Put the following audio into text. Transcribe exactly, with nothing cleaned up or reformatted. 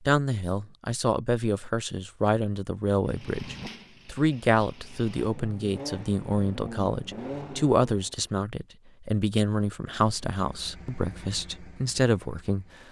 Down the hill, I saw a bevy of hearses ride under the railway bridge. Three galloped through the open gates of the Oriental College. Two others dismounted and began running from house to house for breakfast. Instead of working,